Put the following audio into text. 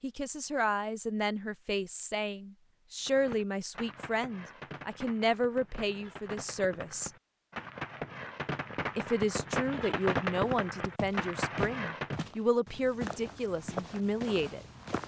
He kisses her eyes and then her face, saying, "Surely, my sweet friend, I can never repay you for this service. If it is true that you have no one to defend your spring, you will appear ridiculous and humiliated.